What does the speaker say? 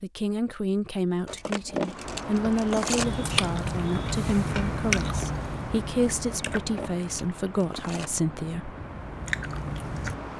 The king and queen came out to greet him, and when the lovely little child ran up to him for a caress, he kissed its pretty face and forgot Hyacinthia.